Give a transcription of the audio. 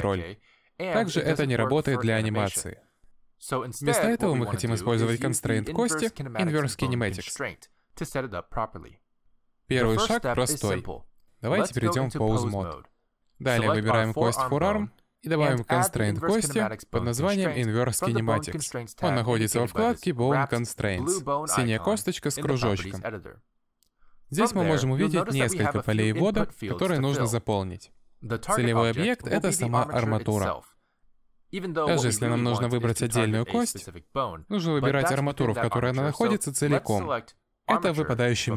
роль. Также это не работает для анимации. Вместо этого мы хотим использовать constraint кости Inverse Kinematics. Первый шаг простой. Давайте перейдем в Pose Mode. Далее выбираем кость Forearm и добавим constraint кости под названием Inverse Kinematics. Он находится во вкладке Bone Constraints, синяя косточка с кружочком. Здесь мы можем увидеть несколько полей ввода, которые нужно заполнить. Целевой объект — это сама арматура. Даже если нам нужно выбрать отдельную кость, нужно выбирать арматуру, в которой она находится целиком. Это в выпадающем